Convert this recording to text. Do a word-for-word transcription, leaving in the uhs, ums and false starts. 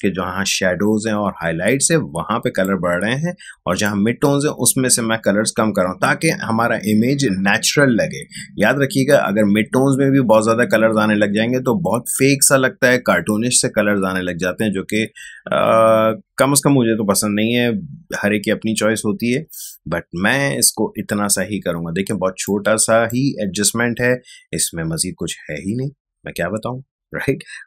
कि जहाँ शेडोज हैं और हाईलाइट्स है वहाँ पे कलर बढ़ रहे हैं, और जहाँ मिड टोन्स है उसमें से मैं कलर्स कम कर रहा हूँ ताकि हमारा इमेज नेचुरल लगे। याद रखिएगा, अगर मिड टोन्स में भी बहुत ज़्यादा कलर्स आने लग जाएंगे तो बहुत फेक सा लगता है, कार्टूनिश से कलर्स आने लग जाते हैं, जो कि कम से कम मुझे तो पसंद नहीं है। हर एक की अपनी चॉइस होती है, बट मैं इसको इतना सा ही करूँगा। देखिए बहुत छोटा सा ही एडजस्टमेंट है, इसमें मज़ीद कुछ है ही नहीं, मैं क्या बताऊँ, राइट।